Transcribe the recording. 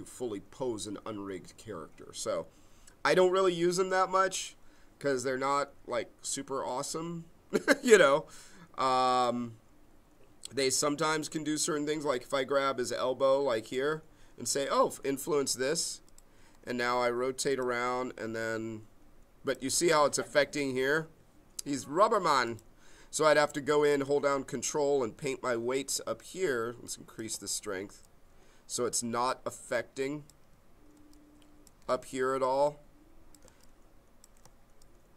fully pose an unrigged character. So I don't really use them that much because they're not like super awesome. You know, they sometimes can do certain things, like if I grab his elbow like here and say, oh, influence this, and now I rotate around, and then, but you see how it's affecting here? He's Rubberman. So I'd have to go in, hold down Control, and paint my weights up here. Let's increase the strength so it's not affecting up here at all.